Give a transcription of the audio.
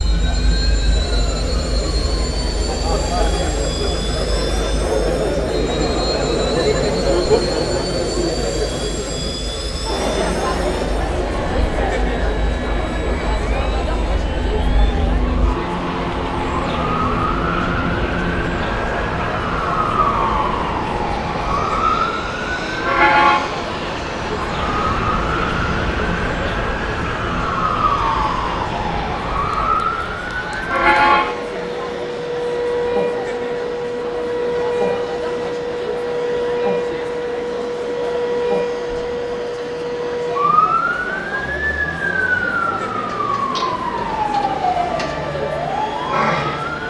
(no speech)